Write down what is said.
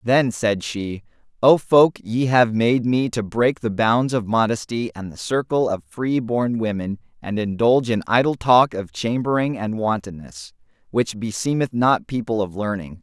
Then said she, O folk, ye have made me to break the bounds of modesty and the circle of free-born women, and indulge in idle talk of chambering and wantonness, which beseemeth not people of learning.